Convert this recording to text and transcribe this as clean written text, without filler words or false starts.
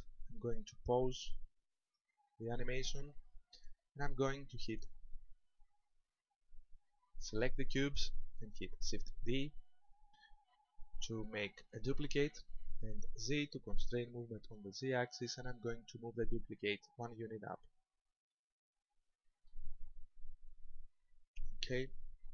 I'm going to pause the animation and I'm going to hit select the cubes and hit Shift D to make a duplicate and Z to constrain movement on the Z axis, and I'm going to move the duplicate 1 unit up. Okay,